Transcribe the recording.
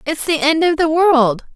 It's the end of the world.